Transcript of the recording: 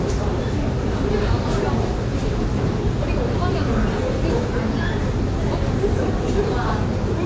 (no speech)